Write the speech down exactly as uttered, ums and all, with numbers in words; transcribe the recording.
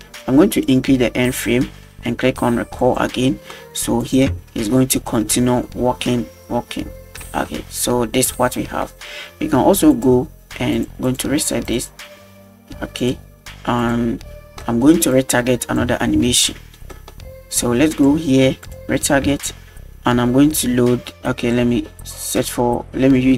I'm going to include the end frame and click on recall again. So here is going to continue working working. Okay, so this is what we have. We can also go and going to reset this. Okay, um I'm going to retarget another animation. So let's go here, retarget, and I'm going to load. Okay, let me search for let me use